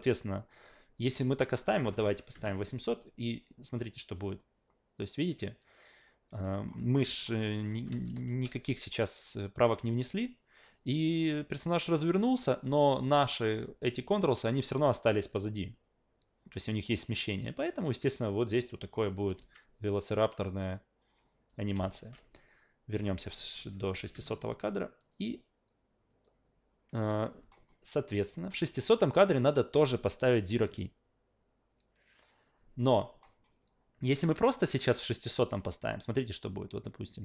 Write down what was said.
Соответственно, если мы так оставим, вот давайте поставим 800 и смотрите, что будет. То есть, видите, мы же никаких сейчас правок не внесли. И персонаж развернулся, но наши эти контролсы, они все равно остались позади. То есть у них есть смещение. Поэтому, естественно, вот здесь вот такое будет велоцирапторная анимация. Вернемся до 600 кадра. И, соответственно, в 600 кадре надо тоже поставить Zero Key. Но если мы просто сейчас в 600 поставим, смотрите, что будет. Вот, допустим,